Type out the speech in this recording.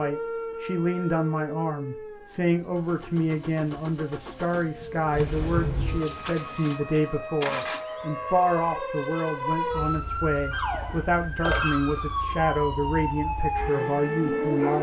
She leaned on my arm, saying over to me again under the starry sky the words she had said to me the day before, and far off the world went on its way, without darkening with its shadow the radiant picture of our youth and love.